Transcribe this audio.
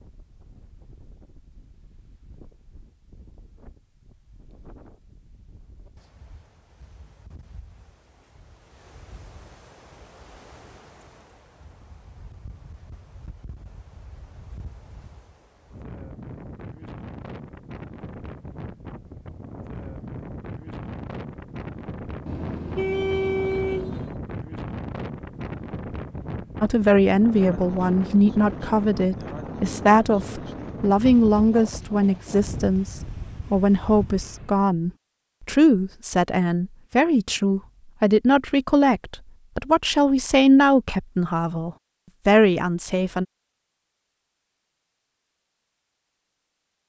Not a very enviable one, you need not covet it, is that of loving longest when existence or when hope is gone. True, said Anne, very true. I did not recollect. But what shall we say now, Captain Harville? Very unsafe and